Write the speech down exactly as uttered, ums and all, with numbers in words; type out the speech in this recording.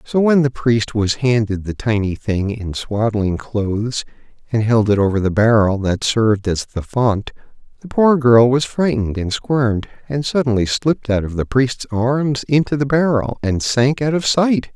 So when the priest was handed the tiny thing in swaddling clothes and held it over the barrel that served as the font, the poor girl was frightened and squirmed, and suddenly slipped out of the priest's arms into the barrel and sank out of sight.